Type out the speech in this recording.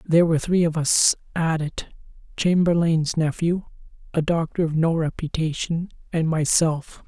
There were 3 of us at it: Chamberlain's nephew, a doctor of no reputation, and myself.